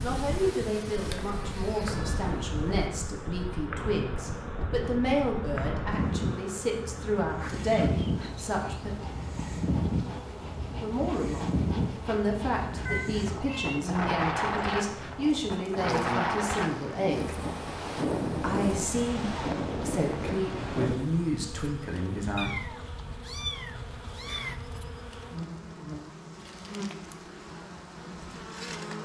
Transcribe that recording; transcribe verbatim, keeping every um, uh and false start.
Not only do they build a much more substantial nest of leafy twigs, but the male bird actually sits throughout the day, such that more remarkable from the fact that these pigeons in the Antipodes usually lay but a single egg. I see, said Cleek with an amused twinkle in his eye.